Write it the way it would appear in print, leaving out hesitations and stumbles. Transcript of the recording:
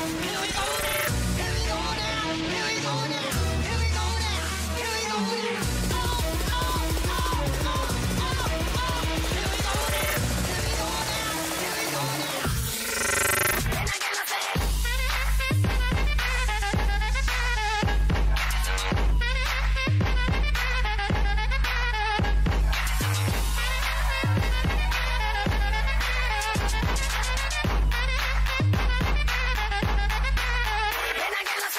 (no speech)